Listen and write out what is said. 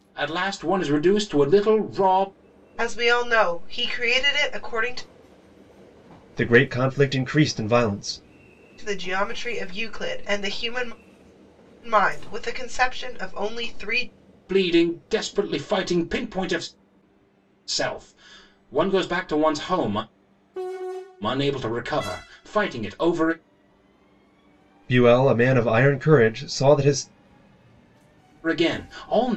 At last one is reduced to a little raw... As we all know, he created it according to... The great conflict increased in violence. ...to the geometry of Euclid and the human mind, with the conception of only 3... bleeding, desperately fighting pinpoint of... self. One goes back to one's home, unable to recover, fighting it over... Buell, a man of iron courage, saw that his... again, all